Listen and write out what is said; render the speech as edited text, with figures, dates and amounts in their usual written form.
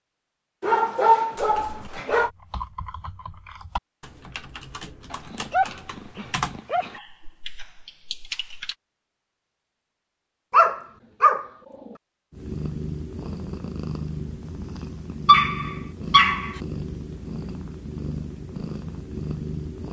(no speech)